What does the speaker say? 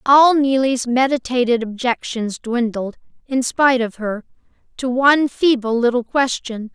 All Neely's meditated objections dwindled, in spite of her, to one feeble little question.